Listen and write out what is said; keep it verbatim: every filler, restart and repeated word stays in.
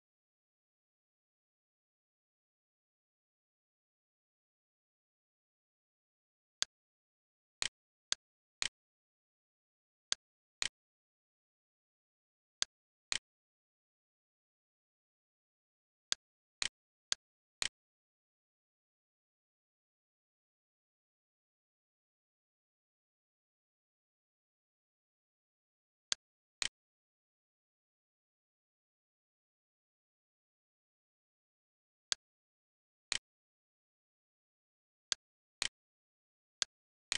(no speech)